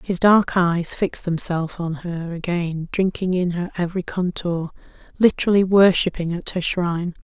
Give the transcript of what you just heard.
His dark eyes fixed themselves on her again, drinking in her every contour, literally worshipping at her shrine.